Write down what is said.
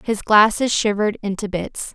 His glasses shivered into bits.